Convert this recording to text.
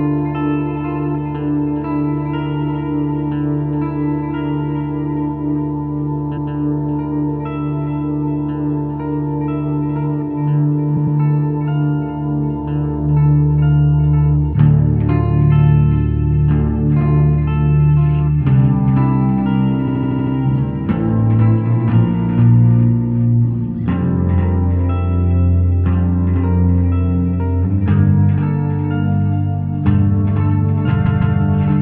(no speech)